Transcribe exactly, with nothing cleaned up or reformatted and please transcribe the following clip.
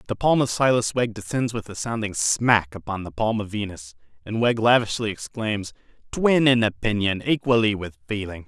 The palm of Silas Wegg descends with a sounding smack upon the palm of Venus, and Wegg lavishly exclaims, "Twin in opinion, equally with feeling."